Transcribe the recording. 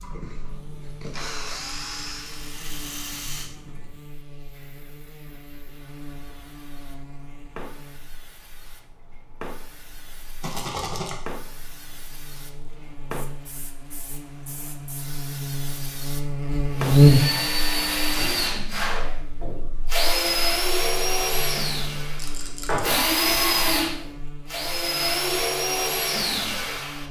(no speech)